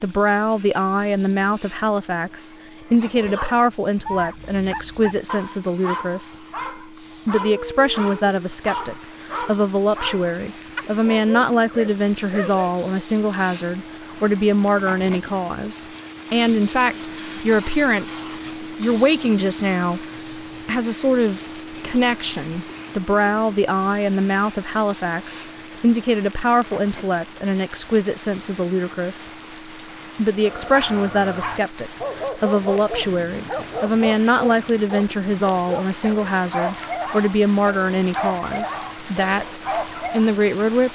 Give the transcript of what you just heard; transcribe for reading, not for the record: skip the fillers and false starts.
The brow, the eye, and the mouth of Halifax indicated a powerful intellect and an exquisite sense of the ludicrous. But the expression was that of a skeptic, of a voluptuary, of a man not likely to venture his all on a single hazard, or to be a martyr in any cause. And, in fact, your appearance, your waking just now, has a sort of connection. The brow, the eye, and the mouth of Halifax indicated a powerful intellect and an exquisite sense of the ludicrous. But the expression was that of a skeptic, of a voluptuary, of a man not likely to venture his all on a single hazard, or to be a martyr in any cause. That, in the Great Road Whip,